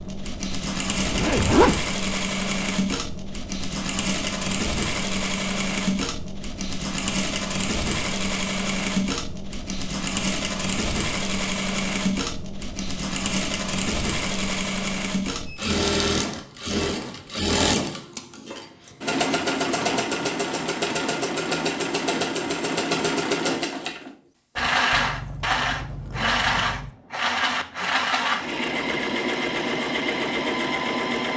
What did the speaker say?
(no speech)